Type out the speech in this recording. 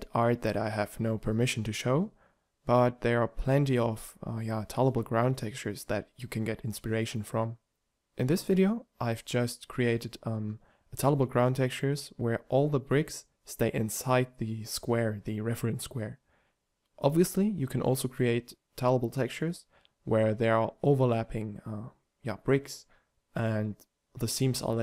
art that I have no permission to show, but there are plenty of tolerable ground textures that you can get inspiration from. In this video, I've just created tolerable ground textures where all the bricks stay inside the square, the reference square. Obviously, you can also create tolerable textures where there are overlapping bricks and the seams are